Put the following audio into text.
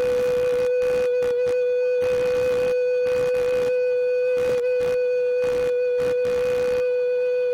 (no speech)